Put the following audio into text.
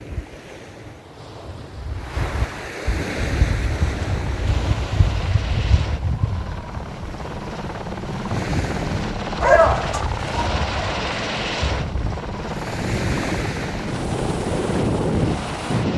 (no speech)